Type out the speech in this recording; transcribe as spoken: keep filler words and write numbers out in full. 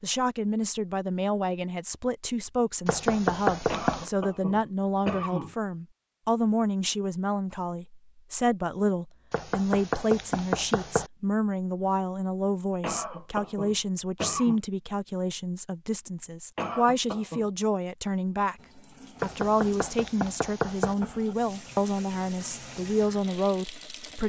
The shock administered by the mail wagon had split two spokes and strained the hub, so that the nut no longer held firm. All the morning she was melancholy, said but little, and laid plates in her sheets, murmuring the while in a low voice calculations which seemed to be calculations of distances. Why should he feel joy at turning back? After all, he was taking this trip of his own free will. The bells on the harness, the wheels on the road,